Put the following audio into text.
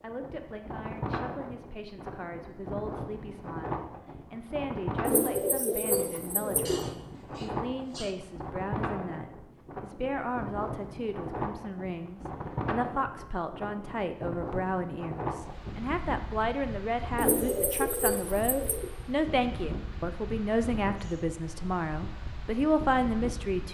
I looked at Blinkiron shuffling his patience cards with his old sleepy smile, and Sandy, dressed like some bandit in melodrama, his lean face as brown as a nut, his bare arms all tattooed with crimson rings, and the fox pelt drawn tight over brow and ears. And have that blighter in the red hat loot the trucks on the road? No thank you. Work will be nosing after the business tomorrow, but he will find the mystery